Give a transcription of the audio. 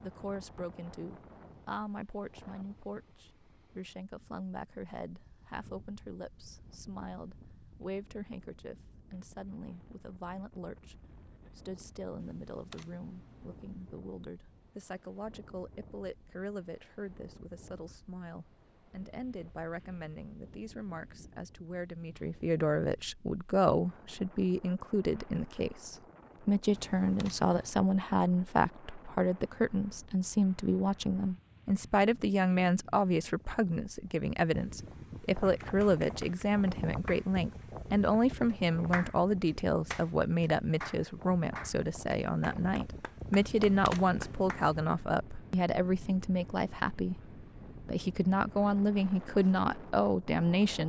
The chorus broke into, "Ah, my porch, my new porch." Grushenka flung back her head, half opened her lips, smiled, waved her handkerchief, and suddenly, with a violent lurch, stood still in the middle of the room, looking bewildered. The psychological Ippolit Kirillovitch heard this with a subtle smile, and ended by recommending that these remarks as to where Dmitry Fyodorovitch would go should be included in the case. Mitya turned and saw that someone had, in fact, parted the curtains and seemed to be watching them. In spite of the young man's obvious repugnance at giving evidence, Ippolit Kirillovitch examined him at great length, and only from him learnt all the details of what made up Mitya's romance, so to say, on that night. Mitya did not once pull Kalganov up. He had everything to make life happy. That he could not go on living, he could not. Oh, damnation!